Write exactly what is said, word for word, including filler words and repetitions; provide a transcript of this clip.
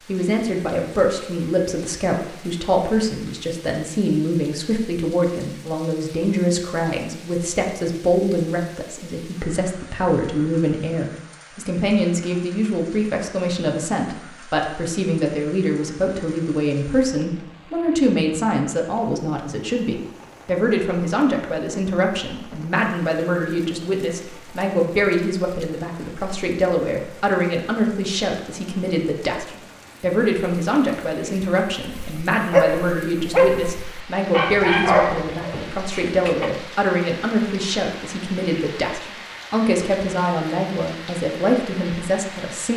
He was answered by a burst from the lips of the scout, whose tall person was just then seen moving swiftly toward him along those dangerous crags, with steps as bold and reckless as if he possessed the power to move in air. His companions gave the usual brief exclamation of assent, but perceiving that their leader was about to lead the way in person, one or two made signs that all was not as it should be. Diverted from his object by this interruption, and maddened by the murder he had just witnessed, Magua buried his weapon in the back of the prostrate Delaware, uttering an unearthly shout as he committed the dastardly. Diverted from his object by this interruption, and maddened by the murder he had just witnessed, Magua buried his weapon in the back of the prostrate Delaware, uttering an unearthly shout as he committed the dastardly. Uncas kept his eye on Magua, as if life to him possessed but a single